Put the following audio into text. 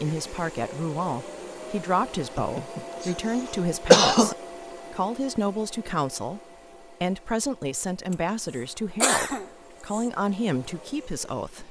in his park at Rouen, he dropped his bow, returned to his palace, called his nobles to council, and presently sent ambassadors to Harold, calling on him to keep his oath